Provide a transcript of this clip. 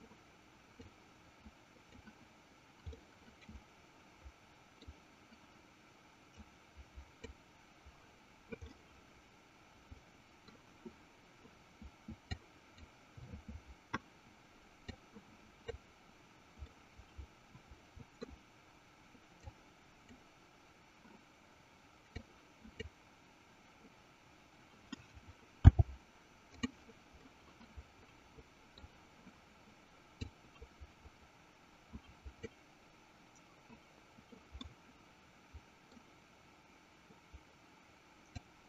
(no speech)